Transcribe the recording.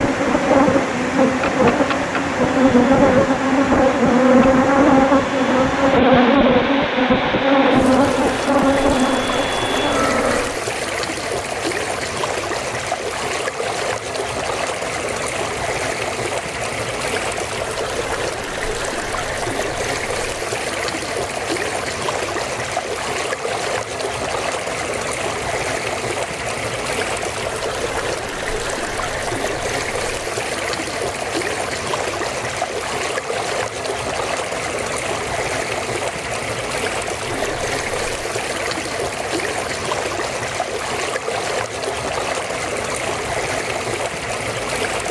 (no speech)